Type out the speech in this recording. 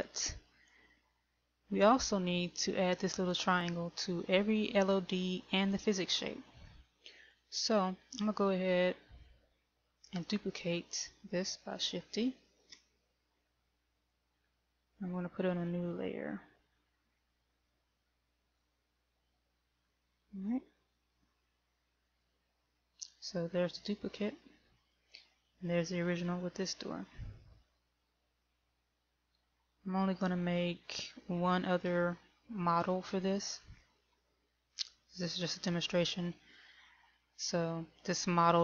We also need to add this little triangle to every LOD and the physics shape. So I'm going to go ahead and duplicate this by Shift D. I'm going to put it on a new layer. Alright. So there's the duplicate. And there's the original with this door. I'm only going to make one other model for this. This is just a demonstration. So this model